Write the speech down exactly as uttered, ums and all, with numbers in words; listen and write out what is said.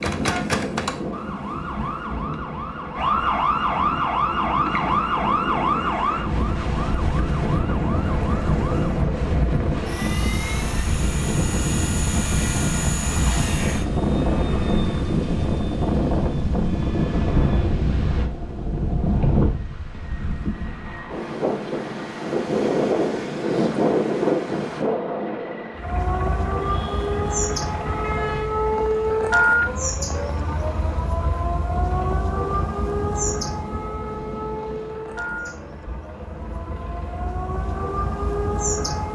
(no speech)